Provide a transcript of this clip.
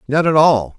Not at all.